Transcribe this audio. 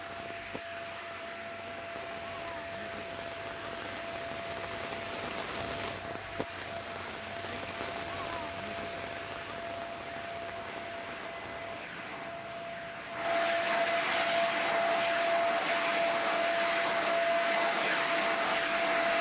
(no speech)